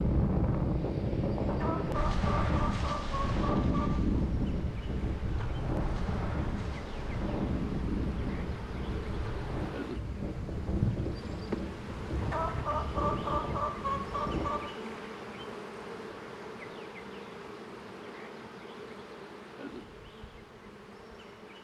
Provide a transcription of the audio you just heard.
(no speech)